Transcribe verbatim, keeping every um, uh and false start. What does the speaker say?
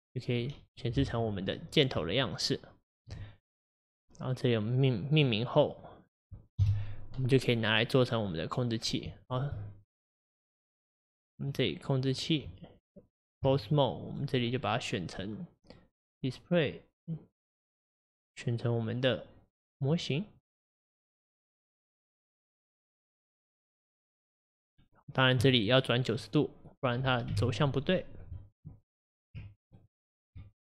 就可以显示成我们的箭头的样式。然后这里我们命命名后，我们就可以拿来做成我们的控制器。啊，我们这里控制器 Pose Mode， 我们这里就把它选成 Display， 选成我们的模型。当然这里要转九十度，不然它走向不对。